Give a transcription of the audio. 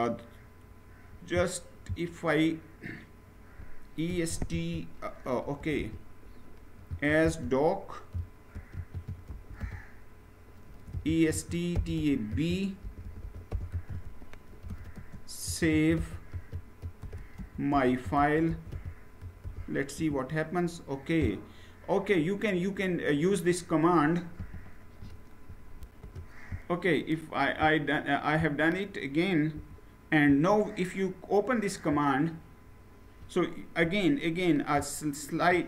just if I est okay, as doc esttab save my file. Let's see what happens. Okay, you can use this command. Okay, if I have done it again, and now if you open this command, so again a slight